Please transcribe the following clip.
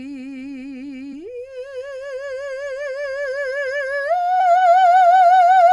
(no speech)